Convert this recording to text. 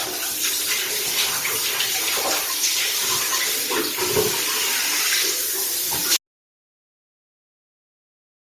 (no speech)